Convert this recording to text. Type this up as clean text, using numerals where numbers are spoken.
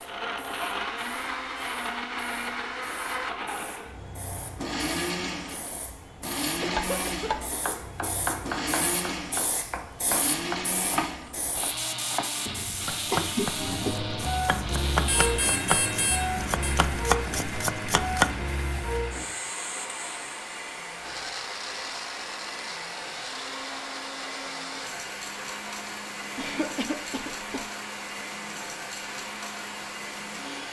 (no speech)